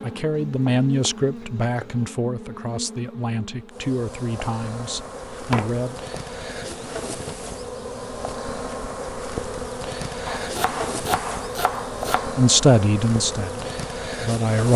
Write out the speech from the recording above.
I carried the manuscript back and forth across the Atlantic 2 or 3 times and read. And studied and studied. But I